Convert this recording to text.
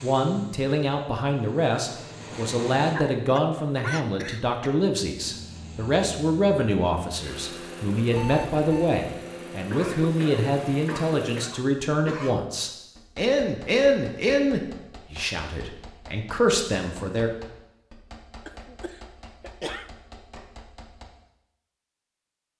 One, tailing out behind the rest, was a lad that had gone from the hamlet to Dr. Livesey's. The rest were revenue officers, whom he had met by the way, and with whom he had had the intelligence to return at once. In, he shouted, and cursed them for their...